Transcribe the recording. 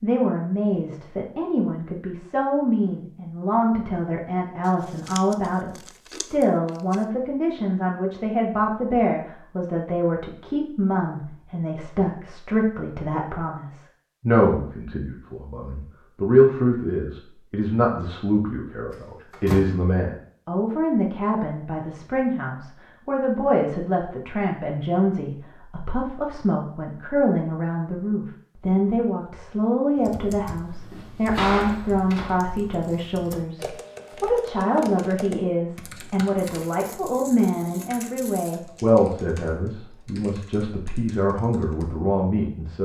They were amazed that anyone could be so mean and longed to tell their Aunt Allison all about it. Still, one of the conditions on which they had bought the bear was that they were to keep mum, and they stuck strictly to that promise. No, continued Flo Bunny, the real truth is, it is not the sloop you care about. It is the man. Over in the cabin by the spring house, where the boys had left the tramp and Jonesy, a puff of smoke went curling around the roof. Then they walked slowly up to the house, their arms thrown across each other's shoulders. What a child lover he is, and what a delightful old man in every way. Well, said Harris, we must just appease our hunger with the raw meat and